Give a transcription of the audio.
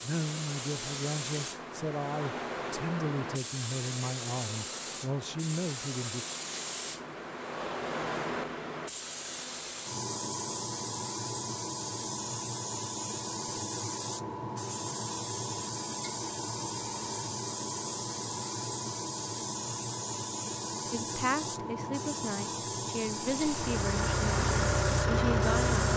No, my dear Fragrantia, said I, tenderly taking her in my arms, while she melted into She had passed a sleepless night, she had risen feverish in the morning, and she had gone out